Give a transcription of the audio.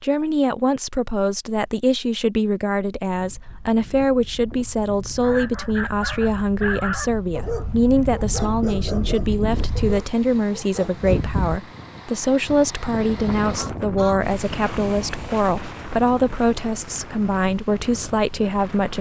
Germany at once proposed that the issue should be regarded as an affair which should be settled solely between Austria-Hungary and Serbia, meaning that the small nation should be left to the tender mercies of a great power. The Socialist Party denounced the war as a capitalist quarrel, but all the protests combined were too slight to have much